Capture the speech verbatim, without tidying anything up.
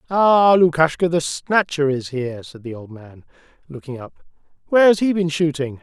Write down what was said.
"Ah, Lukashka the Snatcher is here," said the old man, looking up. "Where's he been shooting?"